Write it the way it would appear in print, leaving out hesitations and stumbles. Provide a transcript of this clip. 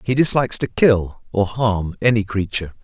He dislikes to kill or harm any creature.